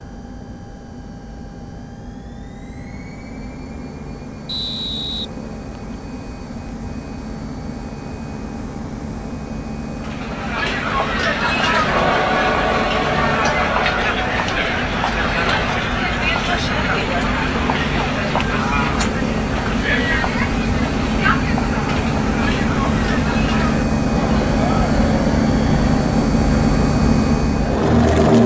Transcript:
(no speech)